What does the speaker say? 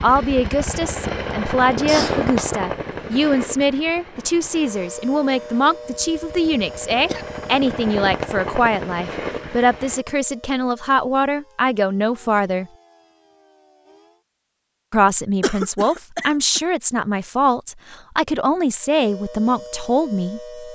I'll be Augustus, and Pelagia Augusta. You and Smid here, the two Caesars, and we'll make the monk the chief of the eunuchs, eh? Anything you like for a quiet life, but up this accursed kennel of hot water, I go no farther. Cross at me, Prince Wolf. I'm sure it's not my fault. I could only say what the monk told me.